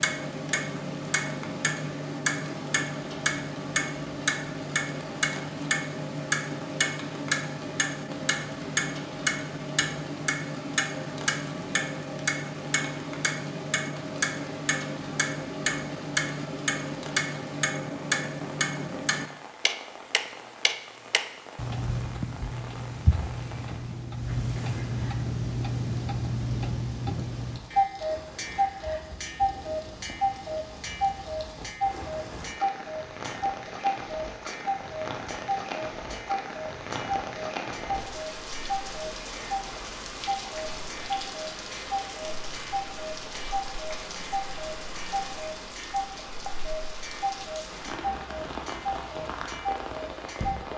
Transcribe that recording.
(no speech)